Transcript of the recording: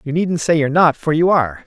You needn't say you're not, for you are.